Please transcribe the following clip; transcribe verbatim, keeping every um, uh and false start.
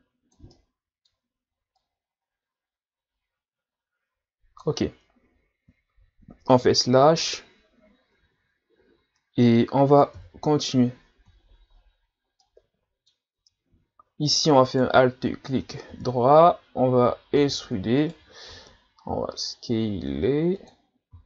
Ok, on fait slash et on va continuer. Ici on va faire alt clic droit, on va extruder, on va scaler,